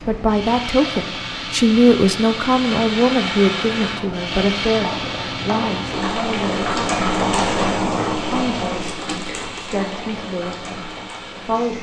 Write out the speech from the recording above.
But by that token, she knew it was no common old woman who had given it to her, but a fairy, wise and well-read, and stared attentively at her, followed